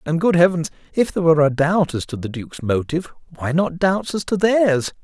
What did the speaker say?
And good heavens, if there were a doubt as to the Duke's motive, why not doubts as to theirs?